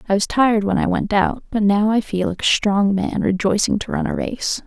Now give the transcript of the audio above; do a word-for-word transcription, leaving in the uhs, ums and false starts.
I was tired when I went out, but now I feel like a strong man rejoicing to run a race.